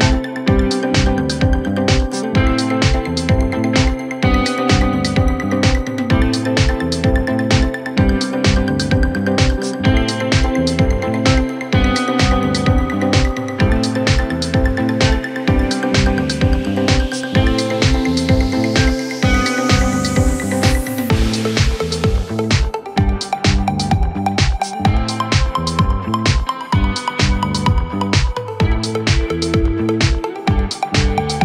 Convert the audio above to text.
(no speech)